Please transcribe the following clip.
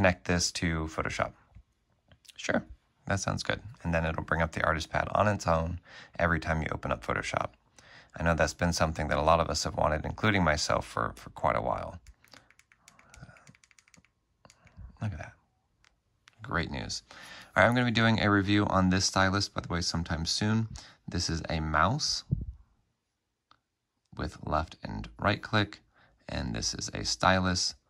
connect this to Photoshop. Sure, that sounds good. And then it'll bring up the artist pad on its own every time you open up Photoshop. I know that's been something that a lot of us have wanted, including myself, for quite a while. Look at that. Great news. All right, I'm going to be doing a review on this stylus, by the way, sometime soon. This is a mouse with left and right click, and this is a stylus